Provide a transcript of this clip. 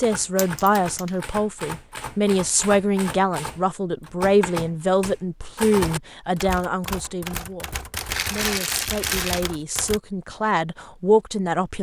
hostess rode by us on her palfrey. Many a swaggering gallant ruffled it bravely in velvet and plume adown Uncle Stephen's Walk. Many a stately lady, silken clad, walked in that opulent